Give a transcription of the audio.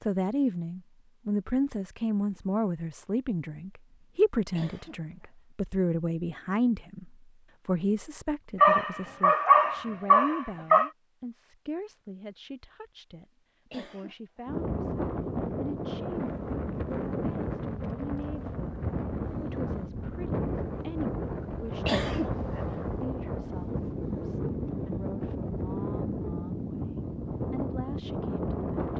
So that evening, when the princess came once more with her sleeping drink, he pretended to drink, but threw it away behind him, for he suspected that it was asleep. She rang the bell, and scarcely had she touched it before she found herself in a chamber where the master ready made for her, which was as pretty as anyone could wish to see. Seated herself first, and rode for a long, long way, and at last she came to the mountain.